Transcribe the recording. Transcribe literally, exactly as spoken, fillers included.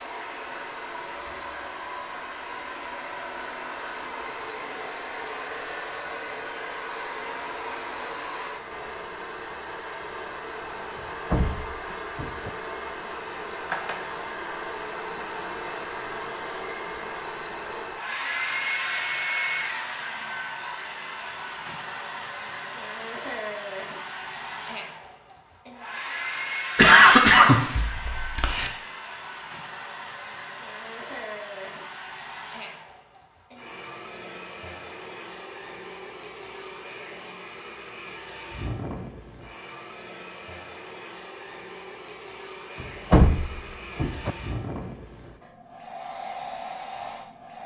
(no speech)